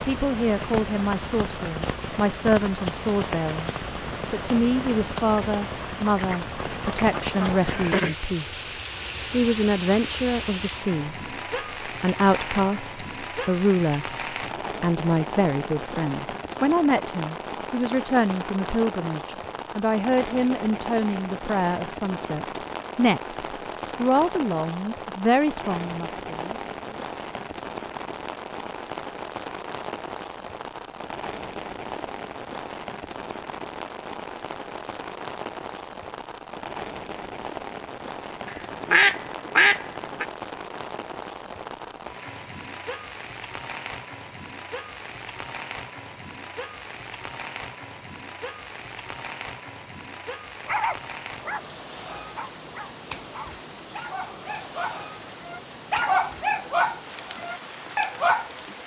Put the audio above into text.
People here called him my sorcerer, my servant and sword-bearer, but to me he was father, mother, protection, refuge and peace. He was an adventurer of the sea, an outcast, a ruler, and my very good friend. When I met him, he was returning from a pilgrimage, and I heard him intoning the prayer of sunset. Neck rather long, very strong and muscular.